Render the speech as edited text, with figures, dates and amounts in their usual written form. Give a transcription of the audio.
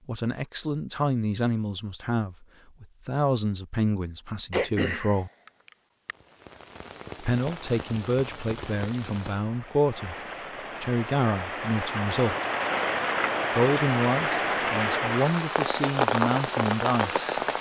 What an excellent time these animals must have, with thousands of penguins passing to and fro. Pennell taking verge plate bearings on bow and quarter. Cherry Garrard noting result. Golden light on this wonderful scene of mountain and ice.